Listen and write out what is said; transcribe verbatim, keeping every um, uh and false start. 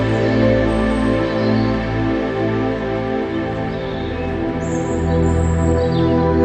(no speech)